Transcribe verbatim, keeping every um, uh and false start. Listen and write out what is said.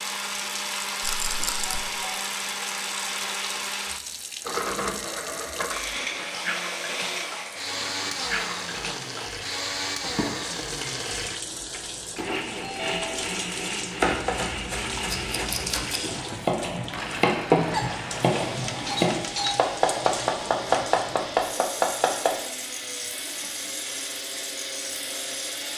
(no speech)